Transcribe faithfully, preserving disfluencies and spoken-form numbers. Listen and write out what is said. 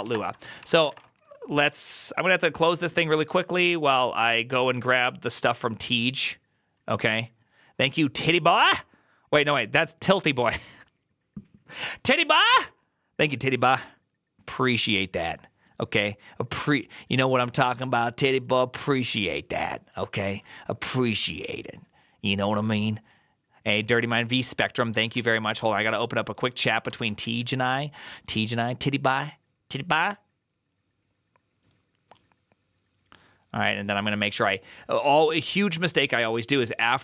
Lua. So let's, I'm going to have to close this thing really quickly while I go and grab the stuff from Tej. Okay. Thank you, Titty Boy. Wait, no, wait, that's Tilty Boy. Titty Boy. Thank you, Titty Boy. Appreciate that. Okay. Appre you know what I'm talking about, Titty Boy? Appreciate that. Okay. Appreciate it. You know what I mean? Hey, Dirty Mind V Spectrum, thank you very much. Hold on, I got to open up a quick chat between Tej and I. Tej and I, Titty Bye, Titty Bye. All right, and then I'm going to make sure I... Oh, a huge mistake I always do is after